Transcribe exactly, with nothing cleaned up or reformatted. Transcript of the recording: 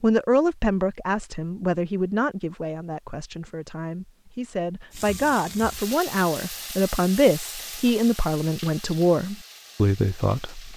When the Earl of Pembroke asked him whether he would not give way on that question for a time, he said, by God, not for one hour, and upon this he and the Parliament went to war. They thought